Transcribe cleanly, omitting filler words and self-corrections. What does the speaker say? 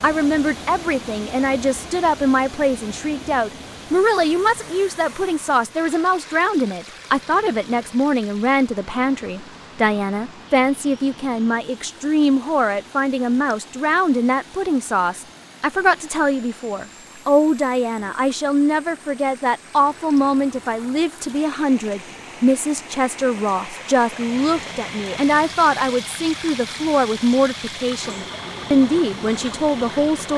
I remembered everything, and I just stood up in my place and shrieked out, "Marilla, you mustn't use that pudding sauce. There was a mouse drowned in it." I thought of it next morning and ran to the pantry. Diana, fancy if you can my extreme horror at finding a mouse drowned in that pudding sauce. I forgot to tell you before. Oh, Diana, I shall never forget that awful moment if I live to be 100. Mrs. Chester Ross just looked at me, and I thought I would sink through the floor with mortification. Indeed, when she told the whole story,